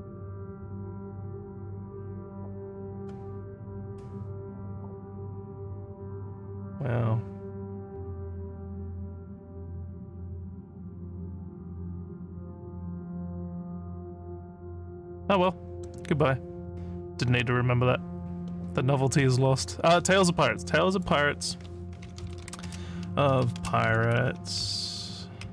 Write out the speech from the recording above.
Wow. Oh well. Goodbye. Didn't need to remember that. The novelty is lost. Tales of Pirates. Tales of Pirates.